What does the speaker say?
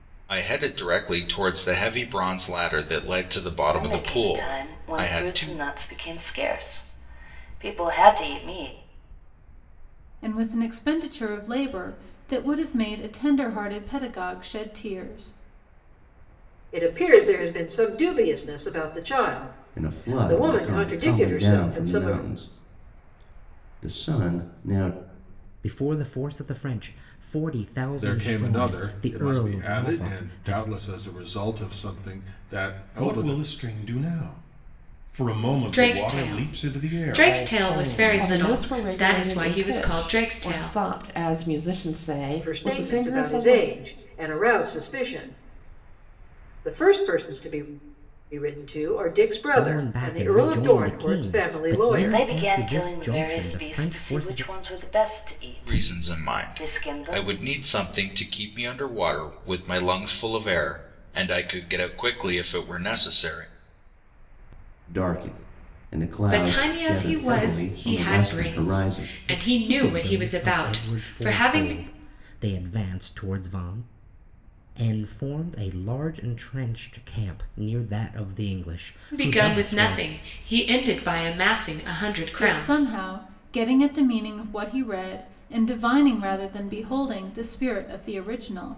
I headed directly towards the heavy bronze ladder that led to the bottom of the pool. I had fruits and nuts became scarce. People had to eat meat. And with an expenditure of labor that would have made a tender-hearted pedagogue shed tears. It appears there has been some dubiousness about the child. And a flood the woman contradicted herself in some mountains. The sun now... Before the force of the French, 40,000 there came another. It must be added, and doubtless as a result of something that... What will the string do now? For a moment, the water leaps into the air. Drakestail was very little. That is why he was called Drakestail. Stopped, as musicians say, for statements about his age and aroused suspicion. The first persons to be written to are Dick's brother and the Earl of Dorincourt's family lawyer. They began killing the various beasts to see which ones were the best to eat. Reasons in mind. They skinned them. I would need something to keep me underwater with my lungs full of air, and I could get out quickly if it were necessary. Darkened, and the clouds. But tiny as he was, he had brains, and he knew what he was about. For having they advanced towards Vannes, and formed a large entrenched camp near that of the English. Begun with nothing, he ended by amassing 100 crowns. But somehow, getting at the meaning of what he read, and divining rather than beholding the spirit of the original,